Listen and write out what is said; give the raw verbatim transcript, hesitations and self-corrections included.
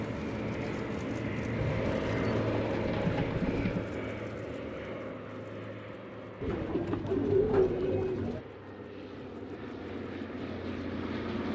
(no speech)